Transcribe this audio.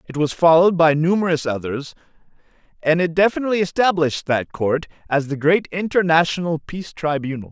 It was followed by numerous others, and it definitely established that court as the great international peace tribunal.